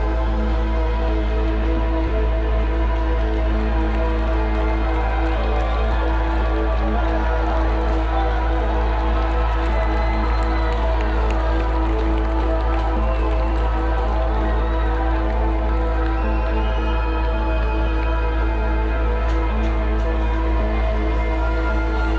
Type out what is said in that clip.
(no speech)